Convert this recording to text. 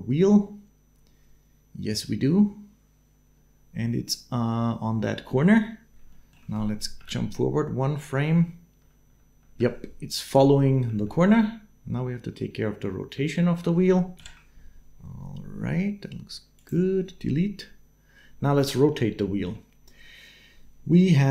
wheel. Yes, we do. And it's on that corner. Now let's jump forward 1 frame. Yep, it's following the corner. Now we have to take care of the rotation of the wheel. All right, that looks good. Delete. Now let's rotate the wheel. We have